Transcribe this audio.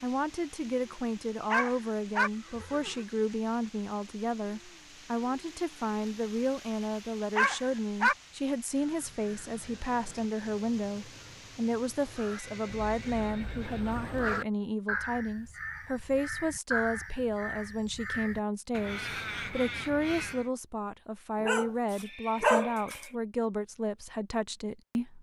I wanted to get acquainted all over again before she grew beyond me altogether. I wanted to find the real Anna the letters showed me. She had seen his face as he passed under her window, and it was the face of a blithe man who had not heard any evil tidings. Her face was still as pale as when she came downstairs, but a curious little spot of fiery red blossomed out where Gilbert's lips had touched it.